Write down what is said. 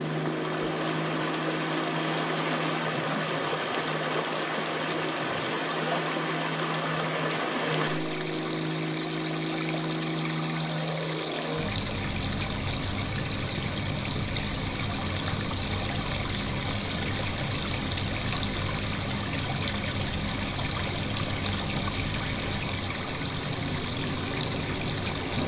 (no speech)